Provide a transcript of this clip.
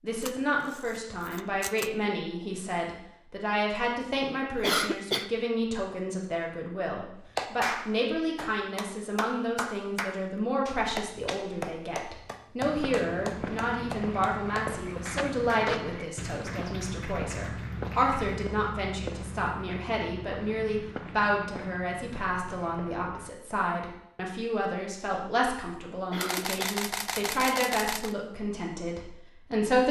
"This is not the first time, by a great many," he said, "that I have had to thank my parishioners for giving me tokens of their goodwill. But neighborly kindness is among those things that are the more precious the older they get. No hearer, not even Bartle Massey, was so delighted with this toast as Mr. Poyser. Arthur did not venture to stop near Hetty, but merely bowed to her as he passed along the opposite side. A few others felt less comfortable on the occasion. They tried their best to look contented, and so